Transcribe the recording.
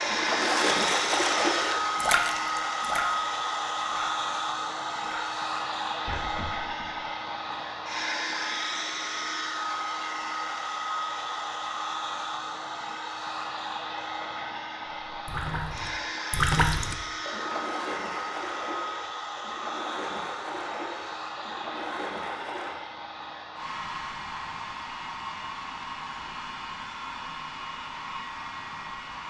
(no speech)